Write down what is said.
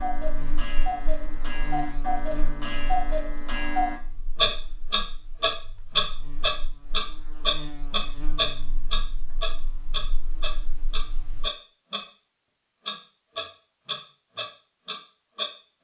(no speech)